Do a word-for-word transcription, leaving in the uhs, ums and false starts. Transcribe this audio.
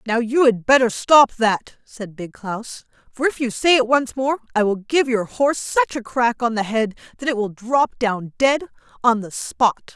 "Now you had better stop that," said Big Klaus, "for if you say it once more, I will give your horse such a crack on the head that it will drop down dead on the spot."